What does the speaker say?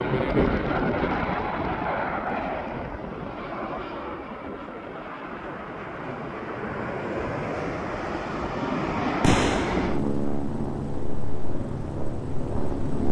(no speech)